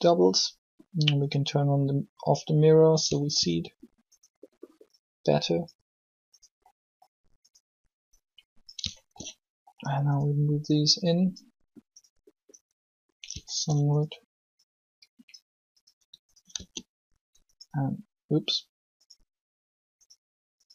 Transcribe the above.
doubles. We can turn on off the mirror so we see it better. And now we move these in somewhat. And oops.